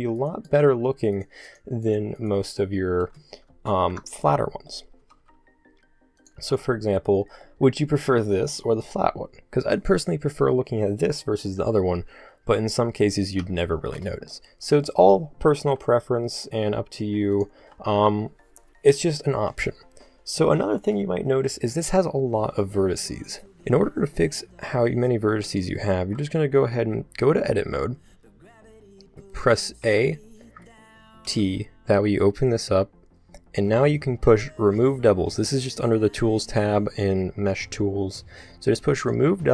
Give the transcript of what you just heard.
a lot better looking than most of your flatter ones. So for example, would you prefer this or the flat one? Because I'd personally prefer looking at this versus the other one, but in some cases you'd never really notice. So it's all personal preference and up to you. It's just an option. So another thing you might notice is this has a lot of vertices. In order to fix how many vertices you have, you're just going to go ahead and go to edit mode, press A, T, that way you open this up, and now you can push remove doubles. This is just under the tools tab in mesh tools. So just push remove doubles.